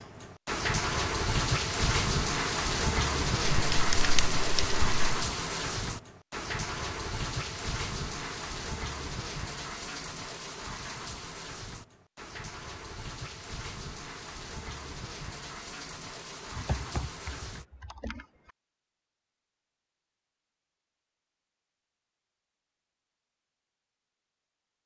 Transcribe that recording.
(no speech)